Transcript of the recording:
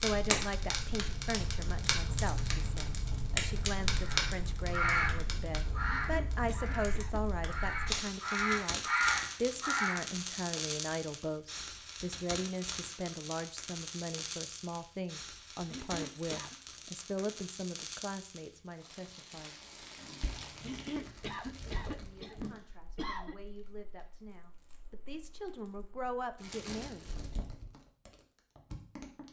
though I don't like that painted furniture much myself," she said, as she glanced at the French grey ironwood bed. "But I suppose it's all right if that's the kind of thing you like." This was not entirely an idle boast, this readiness to spend a large sum of money for a small thing on the part of Will, as Philip and some of his classmates might have testified. "It's a year contrast from the way you've lived up to now. But these children will grow up and get married."